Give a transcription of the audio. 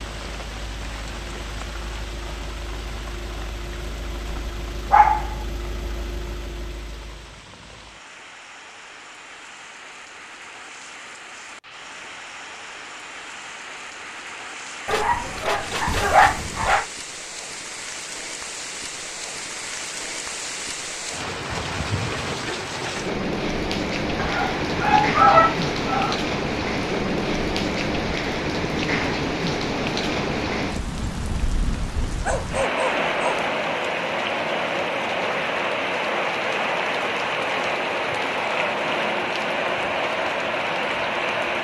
(no speech)